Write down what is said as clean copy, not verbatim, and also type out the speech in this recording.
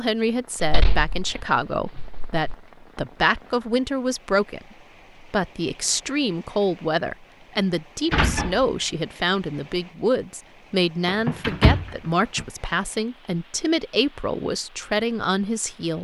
Henry had said back in Chicago that the back of winter was broken, but the extreme cold weather and the deep snow she had found in the big woods made Nan forget that March was passing and timid April was treading on his heels.